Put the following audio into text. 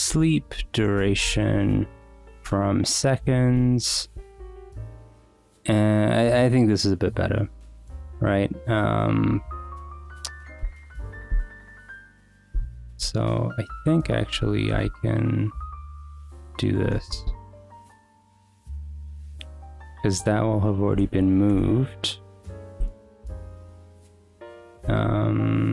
sleep duration from seconds. And I think this is a bit better, right? So I think actually I can do this, because that will have already been moved.